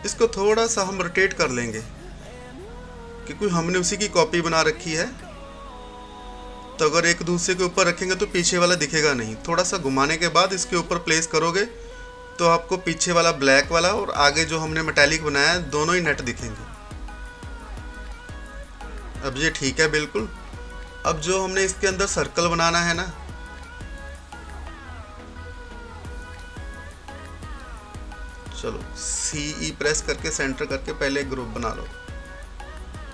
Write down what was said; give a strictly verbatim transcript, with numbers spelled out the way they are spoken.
इसको थोड़ा सा हम रोटेट कर लेंगे क्योंकि हमने उसी की कॉपी बना रखी है, तो अगर एक दूसरे के ऊपर रखेंगे तो पीछे वाला दिखेगा नहीं। थोड़ा सा घुमाने के बाद इसके ऊपर प्लेस करोगे तो आपको पीछे वाला ब्लैक वाला और आगे जो हमने मेटालिक बनाया है दोनों ही नेट दिखेंगे। अब ये ठीक है बिल्कुल। अब जो हमने इसके अंदर सर्कल बनाना है ना, चलो सी ई प्रेस करके सेंटर करके पहले एक ग्रुप बना लो।